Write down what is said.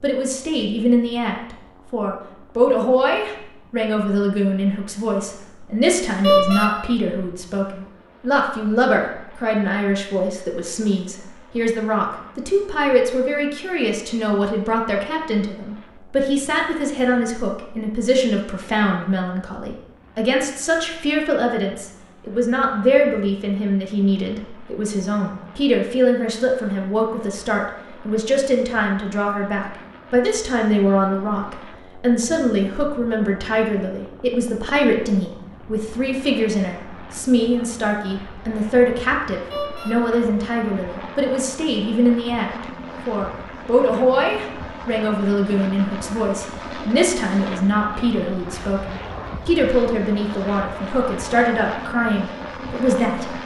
But it was stayed even in the act, for "Boat ahoy!" rang over the lagoon in Hook's voice, and this time it was not Peter who had spoken. "Luff, you lubber!" cried an Irish voice that was Smede's. "Here's the rock." The two pirates were very curious to know what had brought their captain to them, but he sat with his head on his hook in a position of profound melancholy. Against such fearful evidence, it was not their belief in him that he needed, it was his own. Peter, feeling her slip from him, woke with a start, and was just in time to draw her back. By this time they were on the rock, and suddenly Hook remembered Tiger Lily. It was the pirate dinghy, with 3 figures in her, Smee and Starkey, and the third a captive, no other than Tiger Lily. But it was stayed even in the act, for "Boat ahoy!" rang over the lagoon in Hook's voice, and this time it was not Peter who had spoken. Peter pulled her beneath the water, for Hook had started up, crying, "What was that?"